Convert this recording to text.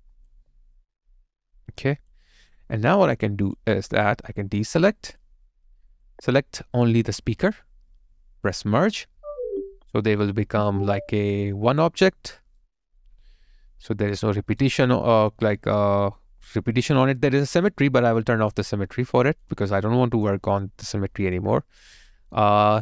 Okay. And now what I can do is that I can deselect, select only the speaker, press merge. So they will become like a one object. So there is no repetition or repetition on it. There is a symmetry, but I will turn off the symmetry for it because I don't want to work on the symmetry anymore.